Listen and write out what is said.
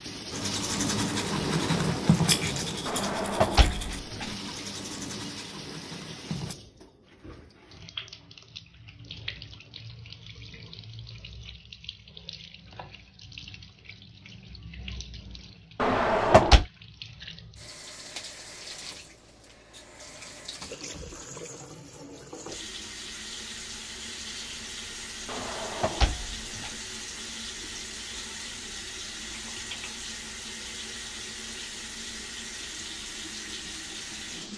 (no speech)